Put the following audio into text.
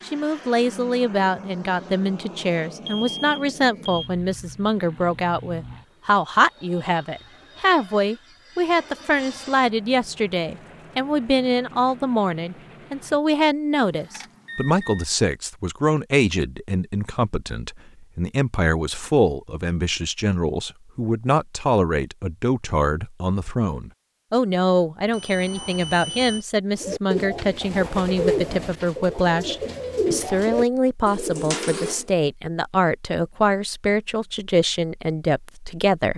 She moved lazily about and got them into chairs, and was not resentful when Mrs. Munger broke out with, "How hot you have it!" "Have we? We had the furnace lighted yesterday, and we've been in all the morning, and so we hadn't noticed." But Michael VI was grown aged and incompetent, and the empire was full of ambitious generals who would not tolerate a dotard on the throne. "Oh, no, I don't care anything about him," said Mrs. Munger, touching her pony with the tip of her whiplash. "It's thrillingly possible for the state and the art to acquire spiritual tradition and depth together.